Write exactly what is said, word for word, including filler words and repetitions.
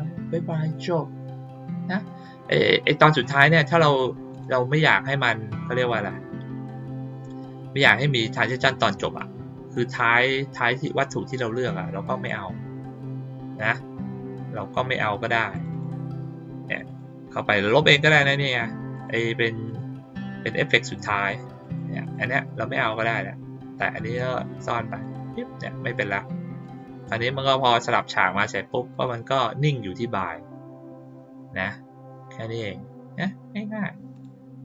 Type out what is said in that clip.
บ๊ายบายจบนะไอไอตอนสุดท้ายเนี่ยถ้าเราเราไม่อยากให้มันเขาเรียกว่าอะไรไม่อยากให้มี transition ตอนจบอ่ะคือท้ายท้ายที่วัตถุที่เราเลือกอ่ะเราก็ไม่เอานะเราก็ไม่เอาก็ได้เนี่ยเข้าไปลบเองก็ได้นะเนี่ยไอเป็นเป็นเอฟเฟกต์สุดท้ายเนี่ยอันเนี้ยเราไม่เอาก็ได้แหละแต่อันนี้ก็ซ่อนไปเนี่ยไม่เป็นละอันนี้มันก็พอสลับฉากมาเสร็จปุ๊บก็มันก็นิ่งอยู่ที่บายนะแค่นี้เองนะง่ายๆ